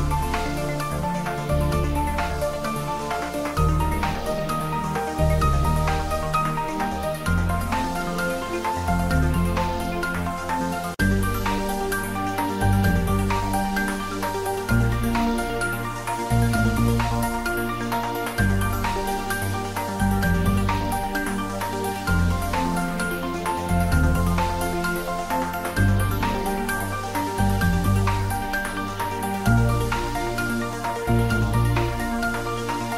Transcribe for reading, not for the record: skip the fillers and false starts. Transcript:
(no speech)